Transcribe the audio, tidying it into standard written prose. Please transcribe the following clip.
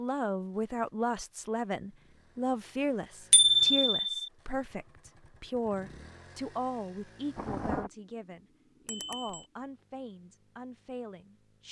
Love without lust's leaven, love fearless, tearless, perfect, pure, to all with equal bounty given, in all unfeigned, unfailing,